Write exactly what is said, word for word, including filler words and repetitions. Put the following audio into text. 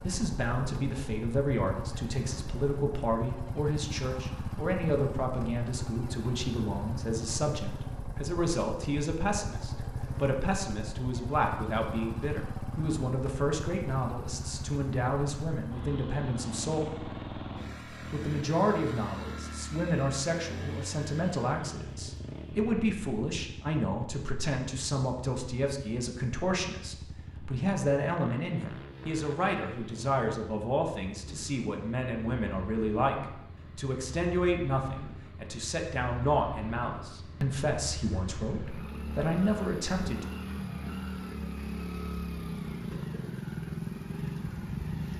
This is bound to be the fate of every artist who takes his political party or his church or any other propagandist group to which he belongs as his subject. As a result, he is a pessimist, but a pessimist who is black without being bitter. He was one of the first great novelists to endow his women with independence of soul. With the majority of novelists, women are sexual or sentimental accidents. It would be foolish, I know, to pretend to sum up Dostoevsky as a contortionist, but he has that element in him. He is a writer who desires above all things to see what men and women are really like, to extenuate nothing, and to set down naught and malice. Confess, he once wrote, that I never attempted to